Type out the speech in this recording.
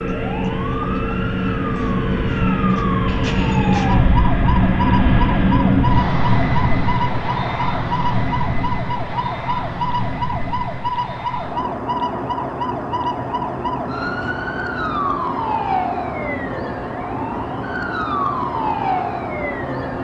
(no speech)